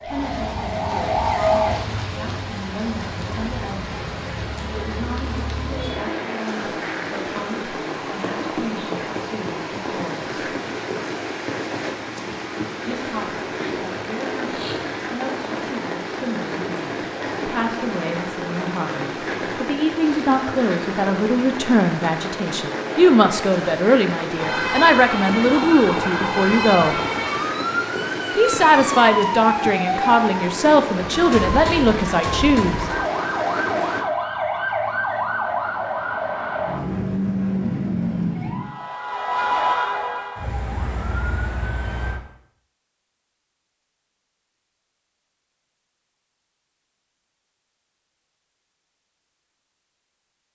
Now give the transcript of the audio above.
Kan bisa dijelaskan ya dengan menggunakan contoh. Nah, jadi aturan berperan sangat penting untuk dijalankan. Misal, kalau seseorang suddenly passed away sitting in Parliament, but the evening did not close without a little return of agitation. You must go to bed early, my dear, and I recommend a little gruel to you before you go. Be satisfied with doctoring and coddling yourself and the children, and let me look as I choose.